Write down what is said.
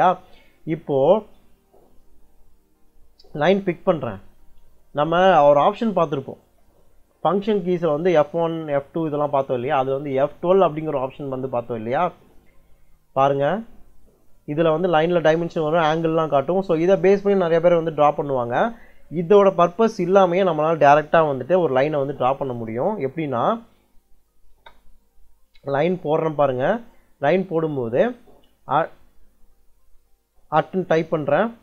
இப்போ line big பண்றேன் நம்ம ஒரு ஆப்ஷன் பார்த்திருப்போம் ஃபங்க்ஷன் கீஸ்ல வந்து F1 F2 இதெல்லாம் பார்த்தோம் இல்லையா அது வந்து F12 அப்படிங்கற ஆப்ஷன் வந்து பார்த்தோம் இல்லையா பாருங்க இதுல வந்து லைன்ல டைமென்ஷன் வரும் ஆங்கிள்லாம் காட்டும் சோ இத பேஸ் பண்ணி நிறைய பேர் வந்து டிரா பண்ணுவாங்க இதோட பர்பஸ் இல்லாமயே நம்மளால டைரக்ட்டா வந்துட்டு ஒரு லைனை வந்து டிரா பண்ண முடியும் எப்படினா லைன் போடுறேன் பாருங்க லைன் போடும்போது அட்டன் டைப் பண்றேன்